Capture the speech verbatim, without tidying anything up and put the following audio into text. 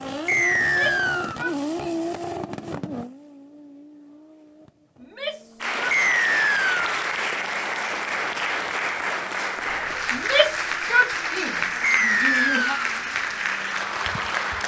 Mister King, do you have